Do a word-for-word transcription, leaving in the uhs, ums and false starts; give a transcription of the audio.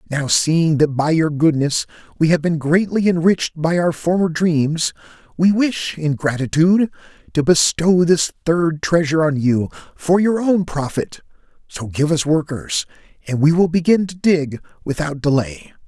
Now seeing that by your goodness we have been greatly enriched by our former dreams, we wish, in gratitude, to bestow this third treasure on you for your own profit. So give us workers, and we will begin to dig without delay."